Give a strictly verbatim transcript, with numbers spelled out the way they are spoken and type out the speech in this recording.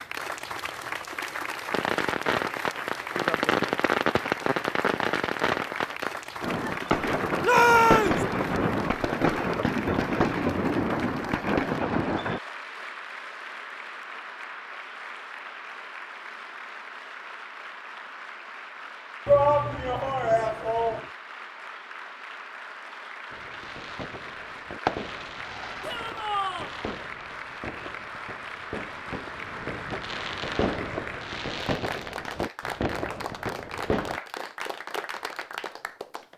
Open your heart, asshole!